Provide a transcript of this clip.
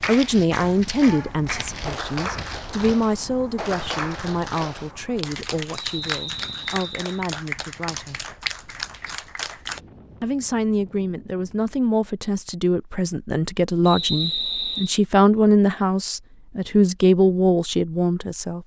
Originally I intended Anticipations to be my sole digression from my art or trade, or what you will, of an imaginative writer. Having signed the agreement, there was nothing more for Tess to do at present than to get a lodging, and she found one in the house at whose gable wall she had warmed herself.